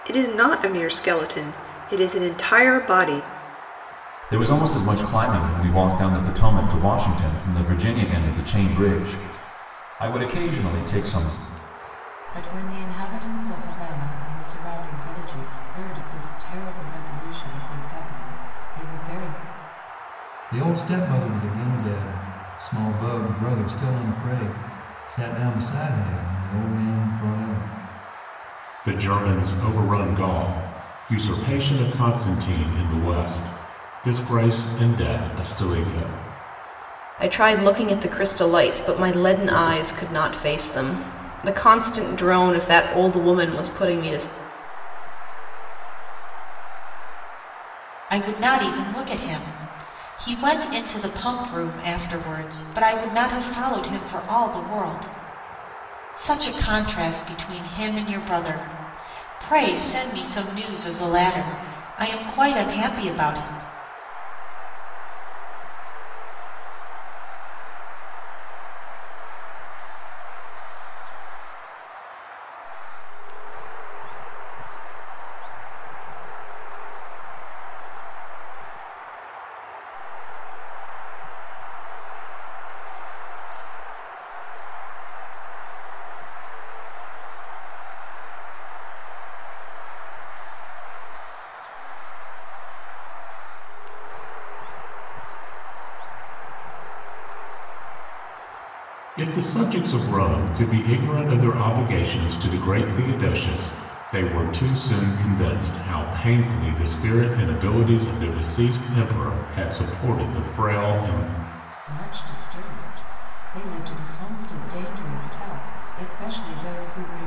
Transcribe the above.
It is not a mere skeleton. It is an entire body. There was almost as much climbing when we walked down the Potomac to Washington from the Virginia end of the chain bridge. I would occasionally take some. But when the inhabitants of Havana and the surrounding villages heard of this terrible resolution of their governor, they were very... The old stepmother was again dead. Small Bug, the brother, still unafraid, sat down beside him, and the old man brought out. The Germans overrun Gaul. Usurpation of Constantine in the west. Disgrace and death of Stilicho. I tried looking at the crystal lights, but my leaden eyes could not face them. The constant drone of that old woman was putting me to... I would not even look at him. He went into the pump room afterwards, but I would not have followed him for all the world. Such a contrast between him and your brother. Pray send me some news of the latter. I am quite unhappy about him. If the subjects of Rome could be ignorant of their obligations to the great Theodosius, they were too soon convinced how painfully the spirit and abilities of their deceased emperor had supported the frail and much disturbed. They lived in constant danger of attack, especially those who were